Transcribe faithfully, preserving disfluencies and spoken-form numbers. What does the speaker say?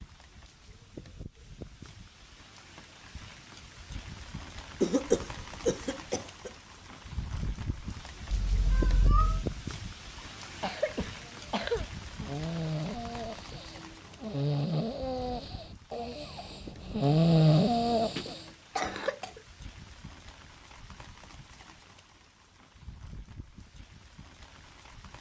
(no speech)